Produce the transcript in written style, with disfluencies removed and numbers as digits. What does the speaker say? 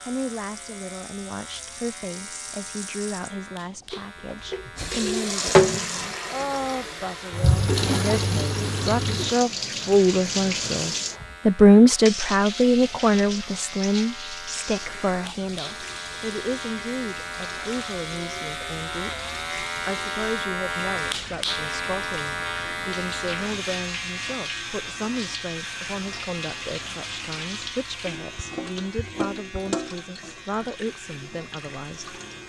Henry laughed a little and watched her face as he drew out his last package and handed it to her. Oh, Buffalo, in this case, got yourself fooled with myself. The broom stood proudly in the corner with a slim stick for a handle. It is indeed a brutal amusement, Andrew. I suppose you have noticed that in Scotland, even Sir Hildebrand himself put some restraint upon his conduct at such times, which perhaps rendered Father Vaughan's presence rather irksome than otherwise.